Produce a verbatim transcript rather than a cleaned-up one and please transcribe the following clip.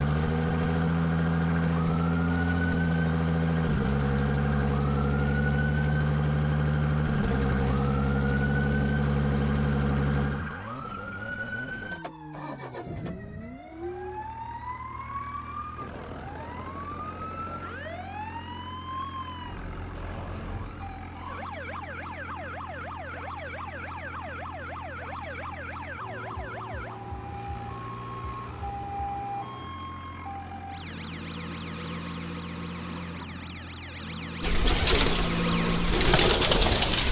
(no speech)